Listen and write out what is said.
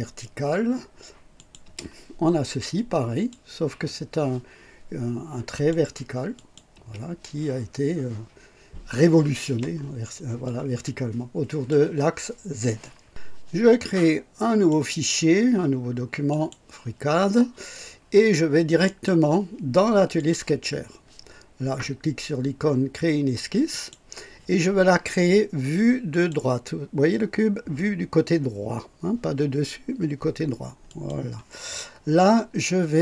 vertical. On a ceci, pareil, sauf que c'est un trait vertical, voilà, qui a été révolutionné voilà, verticalement autour de l'axe Z. Je vais créer un nouveau fichier, un nouveau document FreeCAD, et je vais directement dans l'atelier Sketcher. Là, je clique sur l'icône créer une esquisse, et je vais la créer vue de droite. Vous voyez le cube vue du côté droit, hein, pas de dessus, mais du côté droit. Voilà. Là, je vais